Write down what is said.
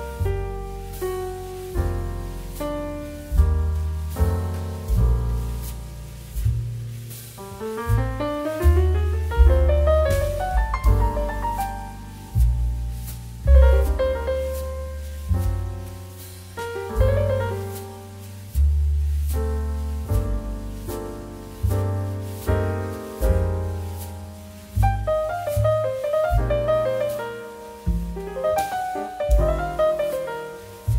(no speech)